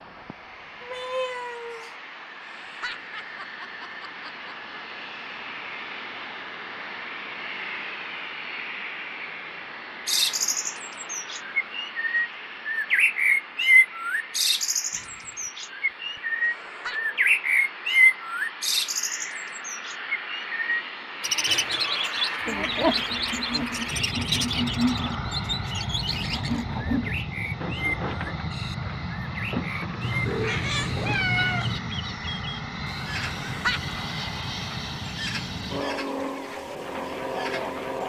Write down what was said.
(no speech)